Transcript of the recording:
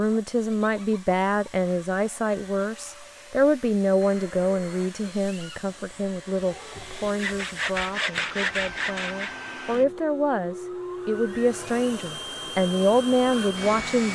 rheumatism might be bad and his eyesight worse, there would be no one to go and read to him and comfort him with little porringers of broth and good red flannel, or if there was, it would be a stranger, and the old man would watch him